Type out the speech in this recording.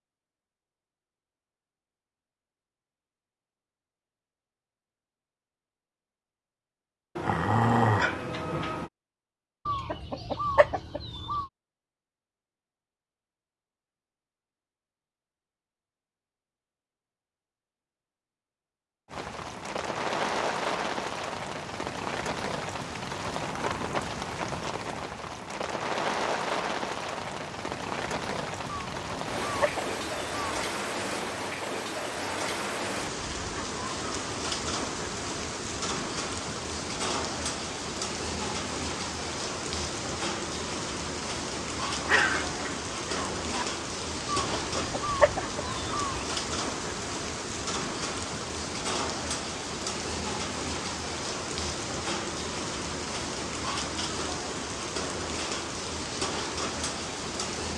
(no speech)